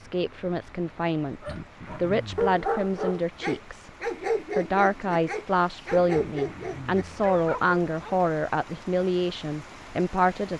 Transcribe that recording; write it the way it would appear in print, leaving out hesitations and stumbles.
escape from its confinement. The rich blood crimsoned her cheeks. Her dark eyes flashed brilliantly, and sorrow, anger, horror at the humiliation imparted a